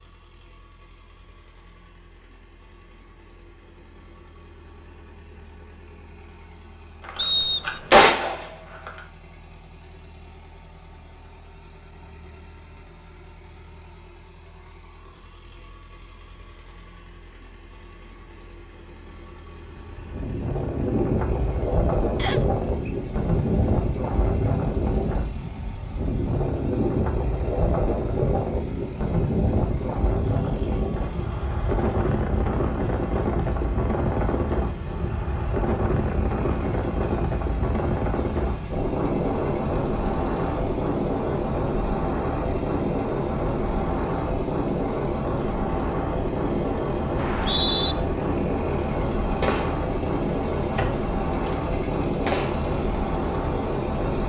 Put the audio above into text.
(no speech)